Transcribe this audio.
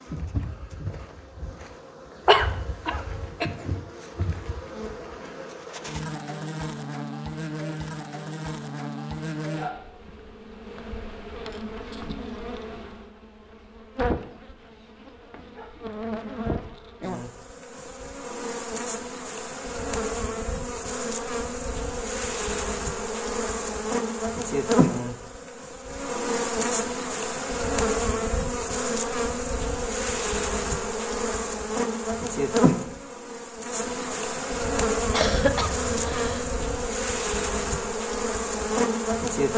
Cita